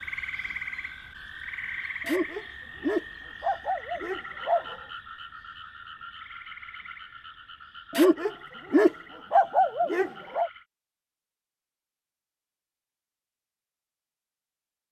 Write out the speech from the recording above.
(no speech)